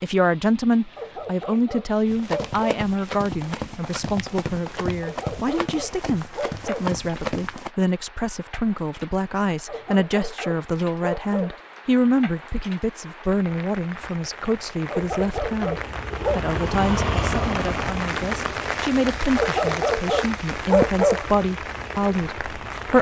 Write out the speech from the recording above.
If you are a gentleman, I have only to tell you that I am her guardian and responsible for her career." "Why didn't you stick him?" said Liz rapidly, with an expressive twinkle of the black eyes and a gesture of the little red hand. He remembered picking bits of burning wadding from his coat sleeve with his left hand. At other times, setting it up on her desk, she made a pincushion of its patient and inoffensive body, pallid. Her